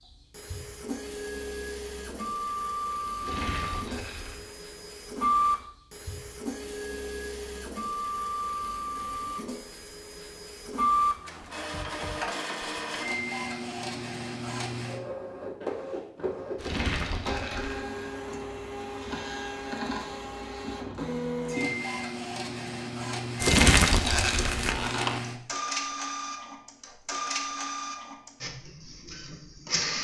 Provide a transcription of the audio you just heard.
(no speech)